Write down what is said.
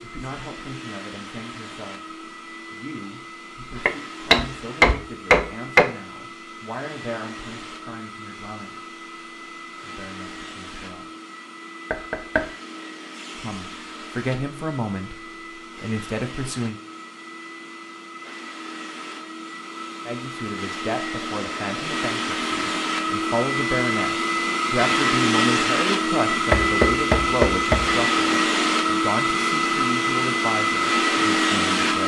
You could not help thinking of it and saying to yourself, you, who pursue crime so vindictively, answer now, why are there unpunished crimes in your dwelling? Very much the king's girl. Come, forget him for a moment, and instead of pursuing magnitude of his debt before the phantom of bankruptcy, and follow the baronet, who after being momentarily crushed under the weight of the blow which had struck him, had gone to seek her usual advisor,